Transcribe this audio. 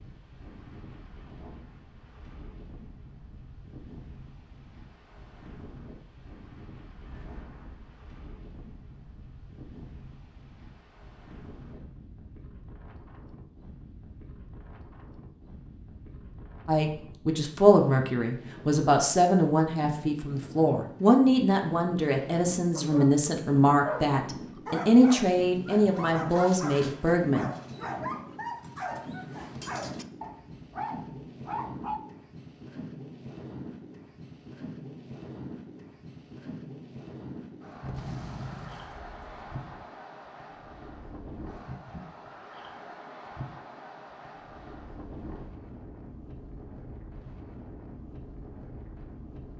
Height, which is full of mercury, was about 7½ feet from the floor. One need not wonder at Edison's reminiscent remark that, in any trade any of my boys made at Bergman,